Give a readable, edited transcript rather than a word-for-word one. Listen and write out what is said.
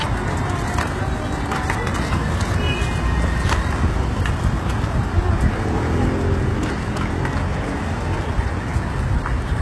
(no speech)